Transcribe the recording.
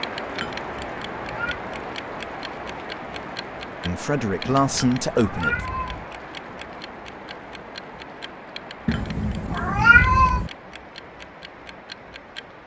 And Frederick Larsen to open it.